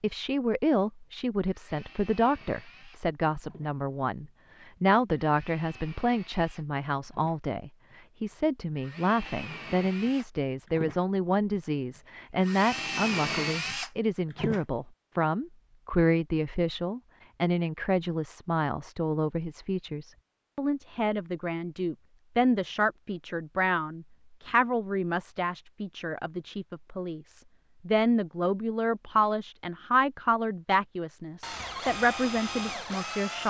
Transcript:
"If she were ill she would have sent for the doctor," said gossip number 1. "Now the doctor has been playing chess in my house all day. He said to me, laughing, that in these days there is only one disease, and that, unluckily, it is incurable." "From?" queried the official, and an incredulous smile stole over his features. The insolent head of the Grand Duke, then the sharp-featured, brown, cavalry-moustached feature of the Chief of Police, then the globular, polished, and high-collared vacuousness that represented Monsieur